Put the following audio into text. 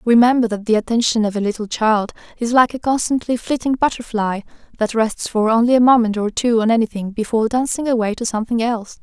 Remember that the attention of a little child is like a constantly flitting butterfly that rests for only a moment or two on anything before dancing away to something else.